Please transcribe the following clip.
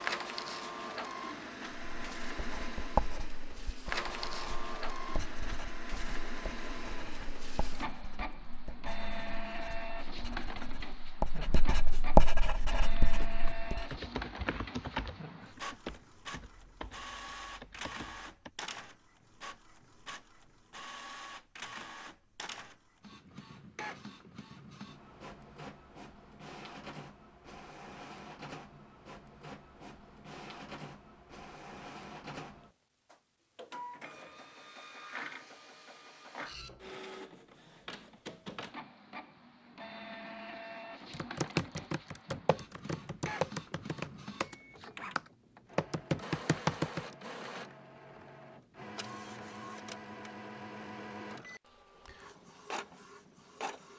(no speech)